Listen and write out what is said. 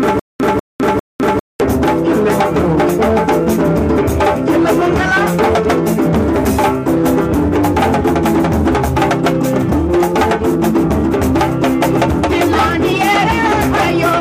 (no speech)